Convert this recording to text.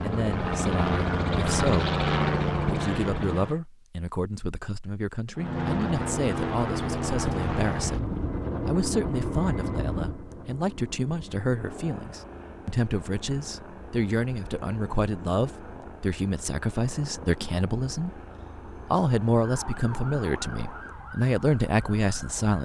And then, said I, if so, would you give up your lover, in accordance with the custom of your country? I need not say that all this was excessively embarrassing. I was certainly fond of Layla, and liked her too much to hurt her feelings. Contempt of riches, their yearning after unrequited love, their human sacrifices, their cannibalism, all had more or less become familiar to me, and I had learned to acquiesce in silence